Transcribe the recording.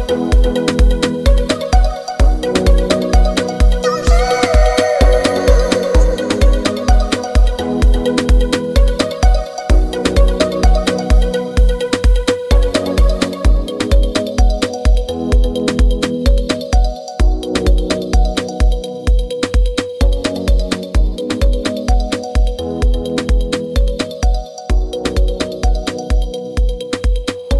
(no speech)